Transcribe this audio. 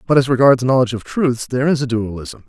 But as regards knowledge of truths, there is a dualism.